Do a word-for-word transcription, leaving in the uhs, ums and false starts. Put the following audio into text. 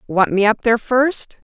Want me up there first?